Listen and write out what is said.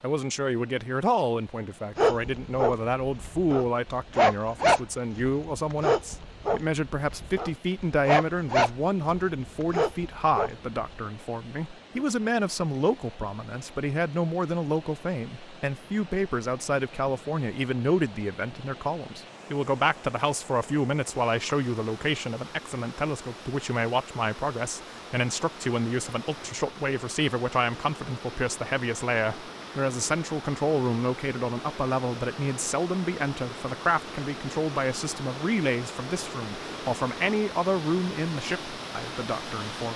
I wasn't sure you would get here at all, in point of fact, for I didn't know whether that old fool I talked to in your office would send you or someone else. It measured perhaps 50 feet in diameter and was 140 feet high, the doctor informed me. He was a man of some local prominence, but he had no more than a local fame, and few papers outside of California even noted the event in their columns. You will go back to the house for a few minutes while I show you the location of an excellent telescope to which you may watch my progress, and instruct you in the use of an ultra-short-wave receiver which I am confident will pierce the heaviest layer. There is a central control room located on an upper level, but it needs seldom be entered, for the craft can be controlled by a system of relays from this room, or from any other room in the ship, the doctor informed